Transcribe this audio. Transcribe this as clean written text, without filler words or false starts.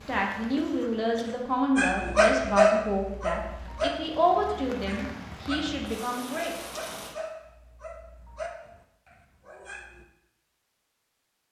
that the new rulers of the Commonwealth rest by the hope that if he overthrew them, he should become great.